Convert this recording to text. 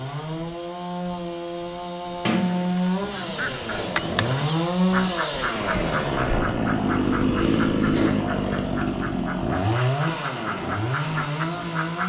(no speech)